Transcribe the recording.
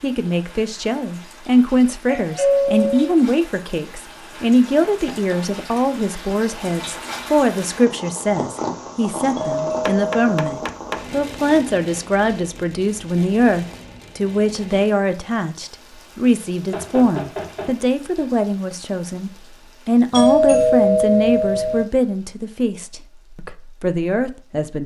He could make fish jelly, and quince fritters, and even wafer cakes, and he gilded the ears of all his boars' heads, for the Scripture says, he set them in the firmament. The plants are described as produced when the earth, to which they are attached, received its form. The day for the wedding was chosen, and all their friends and neighbors were bidden to the feast. For the earth has been